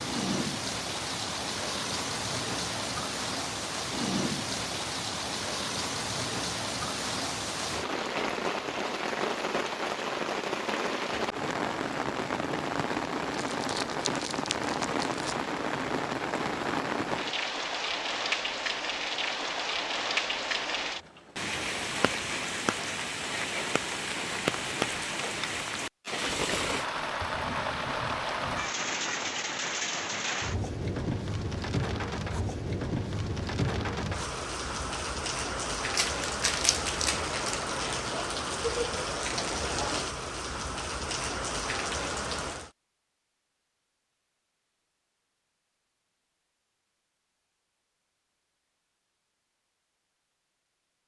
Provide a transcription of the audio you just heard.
(no speech)